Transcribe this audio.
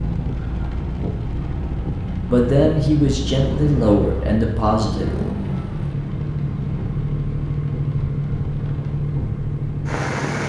But then he was gently lowered and deposited.